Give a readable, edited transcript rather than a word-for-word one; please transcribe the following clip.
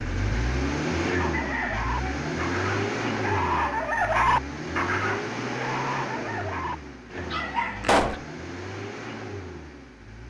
(no speech)